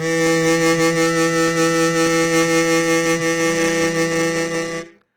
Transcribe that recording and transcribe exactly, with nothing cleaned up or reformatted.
(no speech)